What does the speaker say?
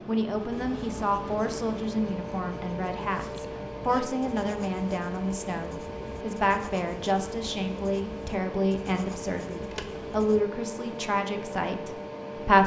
When he opened them, he saw 4 soldiers in uniform and red hats, forcing another man down on the snow, his back bare just as shamefully, terribly, and absurdly, a ludicrously tragic sight.